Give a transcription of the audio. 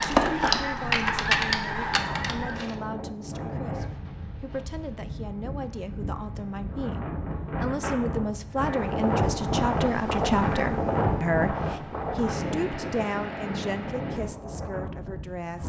The entire volume said that William believed him, and read them aloud to Mr. Crisp, who pretended that he had no idea who the author might be, and listened with the most flattering interest to chapter after chapter. He stooped down and gently kissed the skirt of her dress.